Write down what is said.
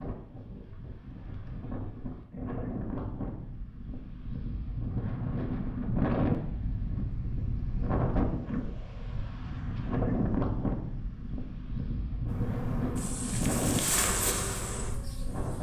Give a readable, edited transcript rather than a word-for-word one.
(no speech)